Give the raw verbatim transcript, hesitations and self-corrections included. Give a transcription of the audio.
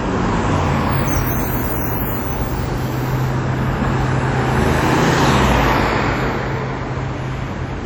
(no speech)